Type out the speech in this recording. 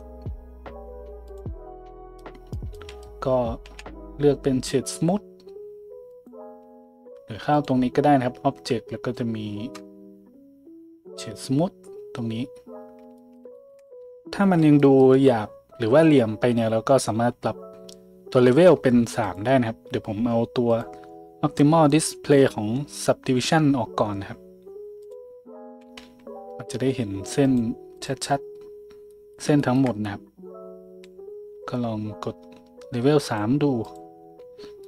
ก็เลือกเป็น Shade Smooth หรือเข้าตรงนี้ก็ได้นะครับ Object แล้วก็จะมี Shade Smooth ตรงนี้ถ้ามันยังดูหยาบหรือว่าเหลี่ยมไปเนี่ยเราก็สามารถปรับตัวเลเวลเป็น3ได้นะครับเดี๋ยวผมเอาตัว Optimal Display ของ Subdivision ออกก่อนนะครับมันจะได้เห็นเส้นชัดๆเส้นทั้งหมดนะครับก็ลองกดเลเวล3ดู